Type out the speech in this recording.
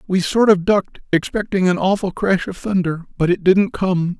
We sort of ducked, expecting an awful crash of thunder, but it didn't come.